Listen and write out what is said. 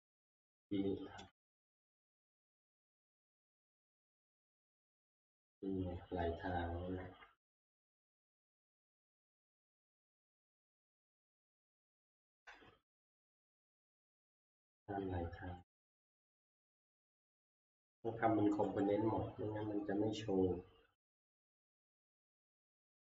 ไหลทางนะทำไหลทางต้องทำเป็นคอมโพเนนต์หมดไม่งั้นมันจะไม่โชว์